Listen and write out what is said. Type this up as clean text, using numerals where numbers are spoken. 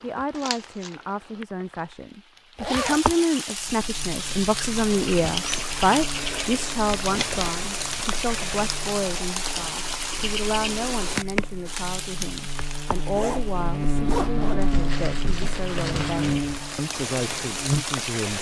He idolised him after his own fashion. With an accompaniment of snappishness and boxes on the ear, but, this child once gone, he felt a black void in his heart. He would allow no one to mention the child to him, and all the while secretly regretted that he was so low obeyed. Once the guy took mention to him,